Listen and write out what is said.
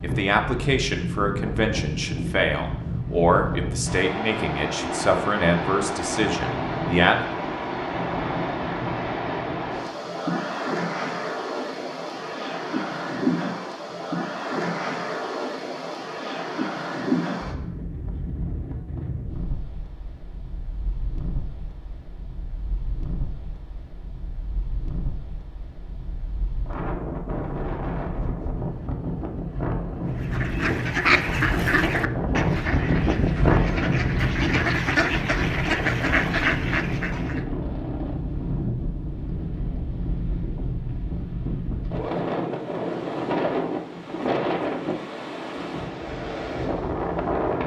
If the application for a convention should fail, or if the state making it should suffer an adverse decision,